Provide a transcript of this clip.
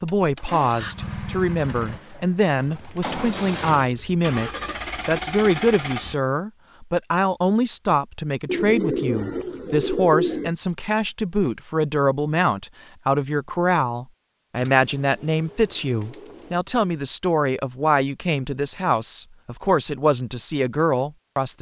The boy paused to remember, and then, with twinkling eyes, he mimicked, "That's very good of you, sir, but I'll only stop to make a trade with you. This horse, and some cash to boot for a durable mount, out of your corral. I imagine that name fits you. Now tell me the story of why you came to this house. Of course it wasn't to see a girl across